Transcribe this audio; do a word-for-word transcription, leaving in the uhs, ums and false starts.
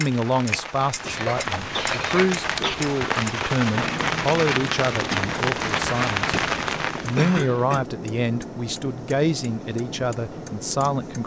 coming along as fast as lightning, the crews, cool and determined, followed each other in awful silence, and when we arrived at the end, we stood gazing at each other in silent congratulation.